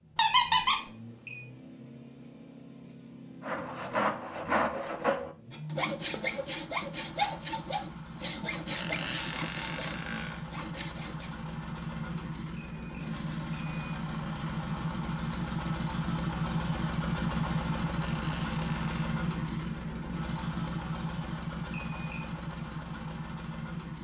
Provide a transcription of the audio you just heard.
(no speech)